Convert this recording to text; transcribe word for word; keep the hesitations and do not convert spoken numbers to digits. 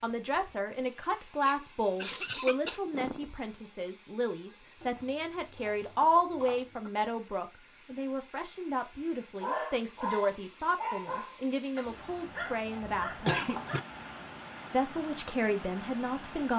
On the dresser, in a cut glass bowl, were little Nettie Prentice's lilies that Nan had carried all the way from Meadow Brook, and they were freshened up beautifully, thanks to Dorothy's thoughtfulness in giving them a cold spray in the bathtub. The vessel which carried them had not been gone